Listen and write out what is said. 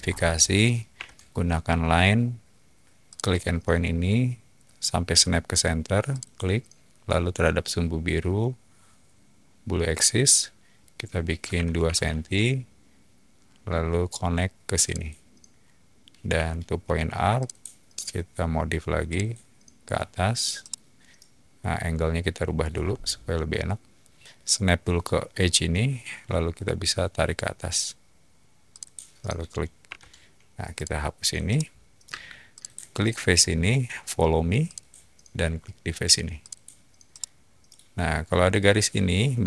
verifikasi, gunakan line, klik endpoint ini sampai snap ke center, klik, lalu terhadap sumbu biru blue axis kita bikin 2 cm, lalu connect ke sini, dan 2 point arc kita modif lagi ke atas. Nah, angle-nya kita rubah dulu supaya lebih enak. Snap dulu ke edge ini, lalu kita bisa tarik ke atas, lalu klik. Nah, kita hapus ini, klik face ini, follow me, dan klik di face ini. Nah, kalau ada garis ini